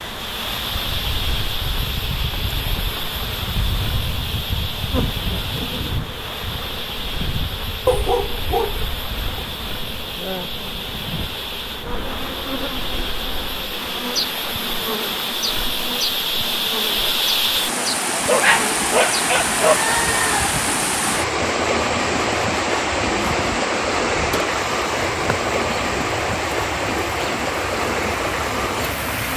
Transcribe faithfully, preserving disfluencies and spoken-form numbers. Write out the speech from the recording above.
(no speech)